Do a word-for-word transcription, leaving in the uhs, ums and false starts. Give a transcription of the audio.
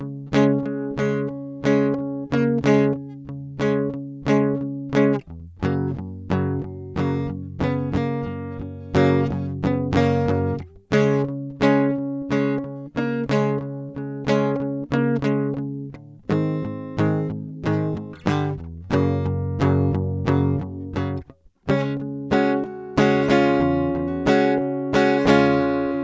(no speech)